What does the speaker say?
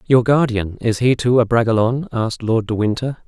"Your guardian, is he too a Bragelonne?" asked Lord de Winter.